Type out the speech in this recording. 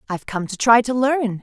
I've come to try to learn.